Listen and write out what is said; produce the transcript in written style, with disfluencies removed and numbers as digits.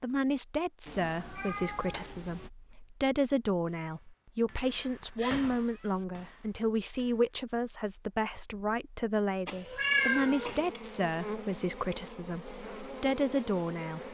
"The man is dead, sir," was his criticism. "Dead as a doornail. Your patience one moment longer, until we see which of us has the best right to the lady." "The man is dead, sir," was his criticism. "Dead as a doornail.